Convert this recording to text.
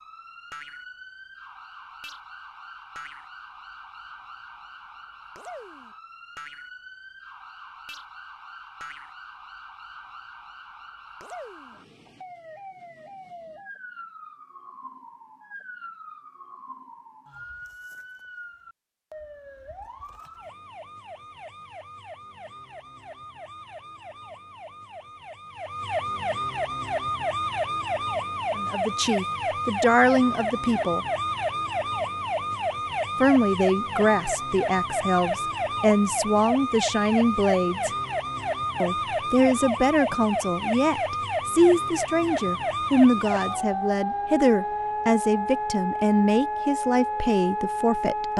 Of the chief, the darling of the people. Firmly they grasped the axe helves and swung the shining blades. Oh, there is a better counsel yet. Seize the stranger whom the gods have led hither as a victim and make his life pay the forfeit